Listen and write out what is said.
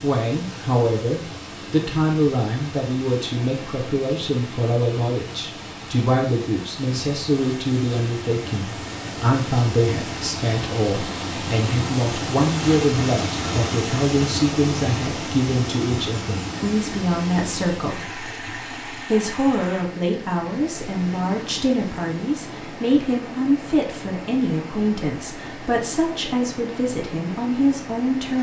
When, however, the time arrived that we were to make preparation for our voyage, to buy the goods necessary to the undertaking, I found they had spent all, and had not 1 dirham left of the 1,000 sequins I had given to each of them. Who is beyond that circle? His horror of late hours and large dinner parties made him unfit for any acquaintance but such as would visit him on his own terms.